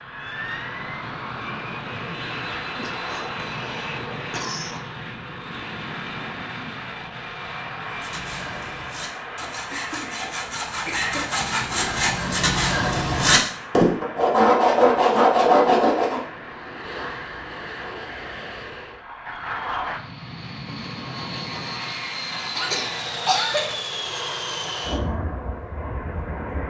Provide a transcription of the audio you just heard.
(no speech)